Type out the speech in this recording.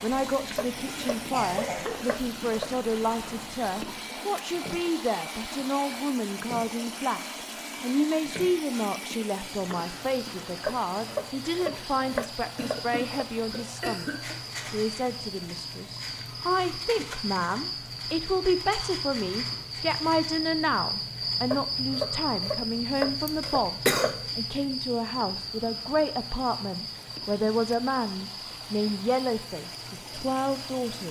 When I got to the kitchen fire, looking for a sod of lighted turf, what should be there but an old woman carding flax? And you may see the mark she left on my face with the card. He didn't find his breakfast very heavy on his stomach, so he said to the mistress, "I think, ma'am, it will be better for me to get my dinner now, and not lose time coming home from the bog," and came to a house with a great apartment where there was a man named Yellowface with 12 daughters.